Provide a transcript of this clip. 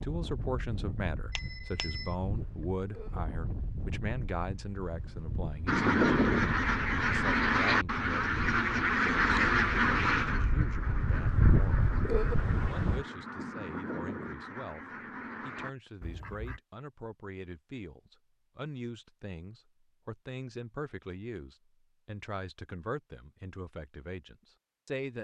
Tools are portions of matter, such as bone, wood, iron, which man guides and directs in applying his energy. It's like a guiding When one wishes to save or increase wealth, he turns to these great, unappropriated fields, unused things, or things imperfectly used, and tries to convert them into effective agents. Say that